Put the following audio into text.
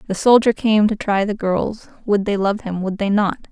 The soldier came to try the girls. Would they love him? Would they not?